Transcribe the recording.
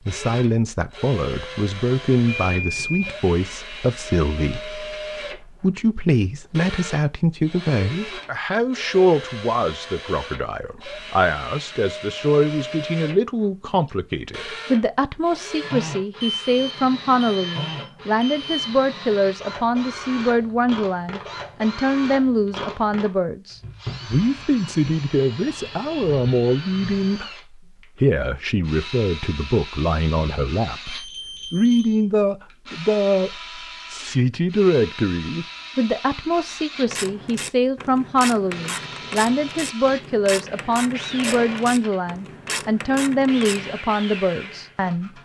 The silence that followed was broken by the sweet voice of Sylvie. "Would you please let us out into the road?" "How short was the crocodile?" I asked, as the story was getting a little complicated. With the utmost secrecy, he sailed from Honolulu, landed his bird killers upon the seabird wonderland, and turned them loose upon the birds. "We've been sitting here this hour or more reading..." Here she referred to the book lying on her lap. "Reading the city directory." With the utmost secrecy, he sailed from Honolulu, landed his bird killers upon the seabird wonderland, and turned them loose upon the birds. And